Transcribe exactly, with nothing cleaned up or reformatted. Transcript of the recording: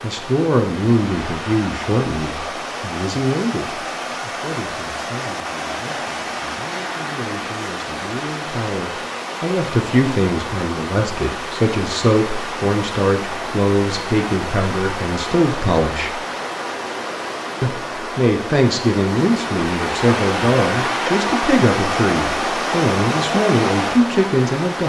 The score of wound and confused shortly is eroded. According to the studies, the ruling power. I left a few things unmolested, such as soap, cornstarch, cloves, baking powder, and stove polish. Made Thanksgiving mincemeat of several dogs just to pig up a tree. And this morning ate two chickens and a duck.